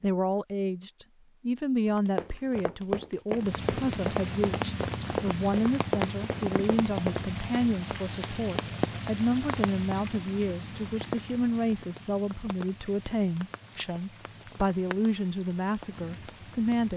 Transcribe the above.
They were all aged, even beyond that period to which the oldest present had reached. The one in the center, who leaned on his companions for support, had numbered an amount of years to which the human race is seldom permitted to attain. By the allusion to the massacre, demanded